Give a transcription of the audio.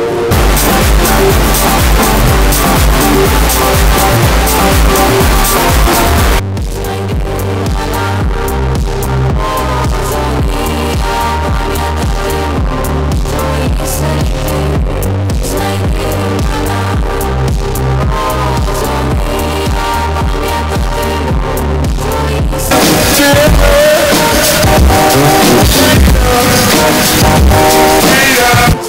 (no speech)